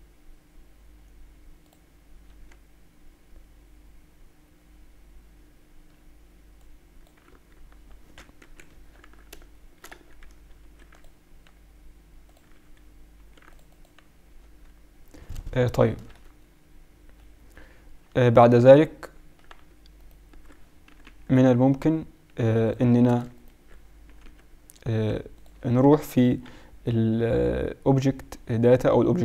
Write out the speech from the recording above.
طيب بعد ذلك من الممكن اننا نروح في الاوبجكت داتا او الاوبجكت